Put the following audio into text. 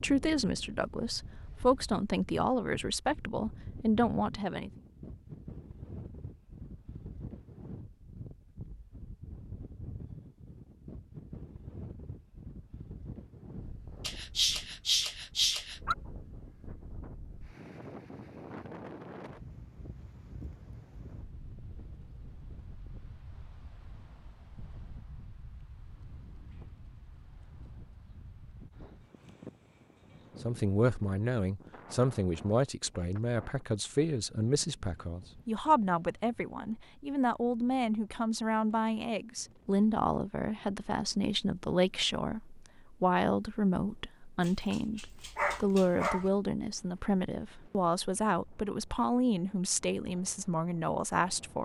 Truth is, Mr. Douglas, folks don't think the Olivers respectable and don't want to have anything. Something worth my knowing, something which might explain Mayor Packard's fears and Mrs. Packard's. You hobnob with everyone, even that old man who comes around buying eggs. Linda Oliver had the fascination of the lake shore. Wild, remote, untamed. The lure of the wilderness and the primitive. Wallace was out, but it was Pauline whom stately Mrs. Morgan Knowles asked for.